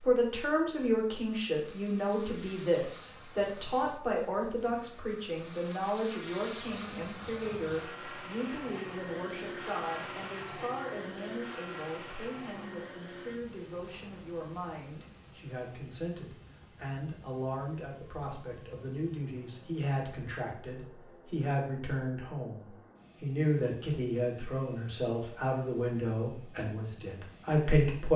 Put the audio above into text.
For the terms of your kingship you know to be this, that taught by orthodox preaching the knowledge of your King and Creator, you believe and worship God, and as far as man is able, pay him the sincere devotion of your mind. She had consented, and, alarmed at the prospect of the new duties he had contracted, he had returned home. He knew that Kitty had thrown herself out of the window and was dead. I paid